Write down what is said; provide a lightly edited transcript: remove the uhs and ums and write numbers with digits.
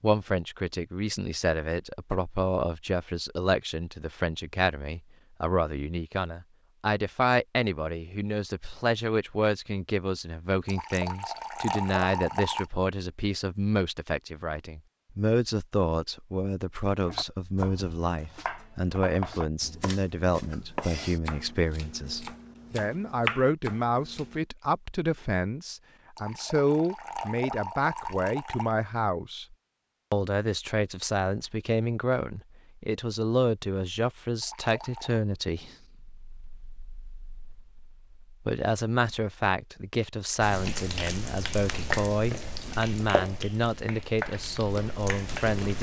One French critic recently said of it, apropos of Joffre's election to the French Academy, a rather unique honour, "I defy anybody who knows the pleasure which words can give us in evoking things, to deny that this report is a piece of most effective writing." Modes of thought were the products of modes of life, and were influenced in their development by human experiences. Then I brought the mouth of it up to the fence, and so made a back way to my house. Older this trait of silence became ingrown. It was allured to as Joffre's taciturnity. But as a matter of fact, the gift of silence in him, as both a boy and man, did not indicate a sullen or unfriendly